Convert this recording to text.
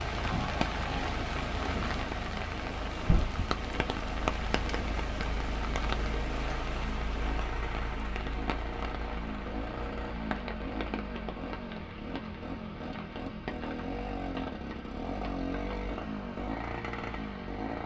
(no speech)